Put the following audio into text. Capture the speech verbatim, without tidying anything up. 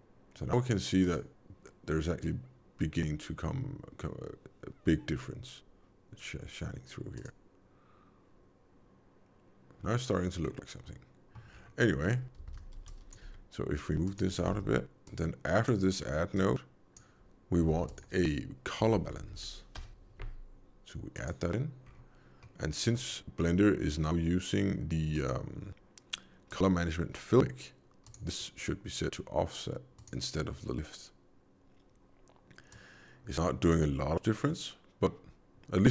So now we can see that there's actually beginning to come, come a, a big difference sh shining through here. Now it's starting to look like something. Anyway, so if we move this out a bit, then after this add node, we want a color balance. So we add that in. And since Blender is now using the um, color management filmic, this should be set to offset instead of the lift. It's not doing a lot of difference, but at least